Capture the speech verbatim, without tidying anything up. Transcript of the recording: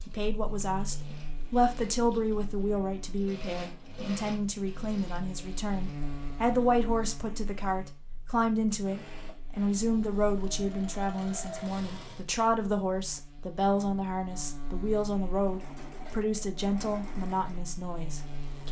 He paid what was asked, left the Tilbury with the wheelwright to be repaired, intending to reclaim it on his return, had the white horse put to the cart, climbed into it, and resumed the road which he had been traveling since morning. The trot of the horse, the bells on the harness, the wheels on the road, produced a gentle, monotonous noise.